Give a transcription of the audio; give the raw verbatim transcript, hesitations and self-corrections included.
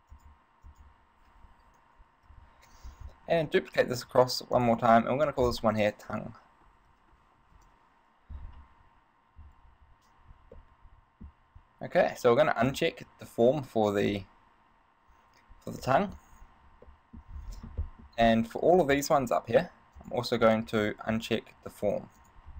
And duplicate this across one more time, and we're going to call this one here tongue. Okay, so we're going to uncheck the form for the for the tongue, and for all of these ones up here, I'm also going to uncheck the form.